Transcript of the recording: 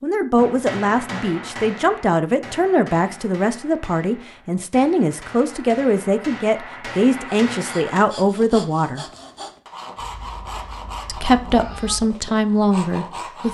When their boat was at last beached, they jumped out of it, turned their backs to the rest of the party, and standing as close together as they could get, gazed anxiously out over the water. Kept up for some time longer, with